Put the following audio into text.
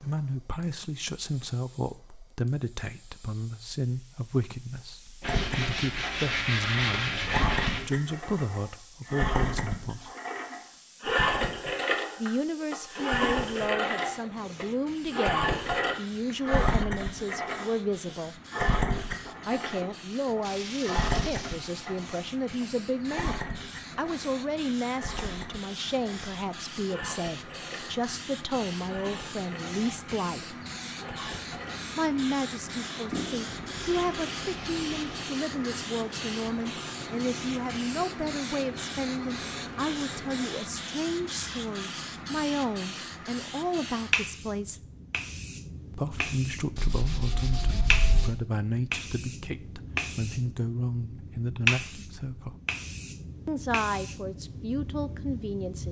the man who piously shuts himself up to meditate upon the sin of wickedness, and to keep it fresh in his mind, dreams of brotherhood of awful examples. The universe he laid low had somehow bloomed again. The usual eminences were visible. I really can't resist the impression that he's a big man. I was already mastering, to my shame perhaps be it said, just the tone my old friend least liked. My Majesty, forsooth! You have but 15 minutes to live in this world, Sir Norman, and if you have no better way of spending them, I will tell you a strange story, my own, and all about this place. Buff, indestructible automaton, bred by nature to be kicked when things go wrong in the domestic circle. Sigh for its futile conveniences.